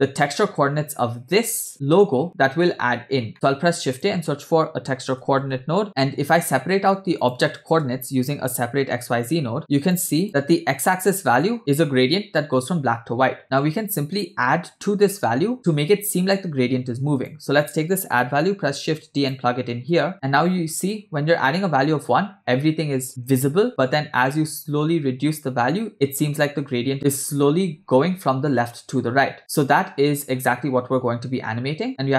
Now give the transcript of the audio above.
the texture coordinates of this logo that we'll add in. So I'll press Shift A and search for a texture coordinate node. And if I separate out the object coordinates using a separate XYZ node, you can see that the x-axis value is a gradient that goes from black to white. Now we can simply add to this value to make it seem like the gradient is moving. So let's take this add value, press Shift D and plug it in here. And now you see when you're adding a value of 1, everything is visible. But then as you slowly reduce the value, it seems like the gradient is slowly going from the left to the right. So that is exactly what we're going to be animating. And we